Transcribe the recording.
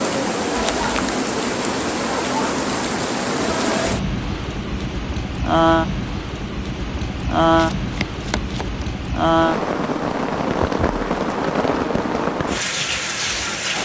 (no speech)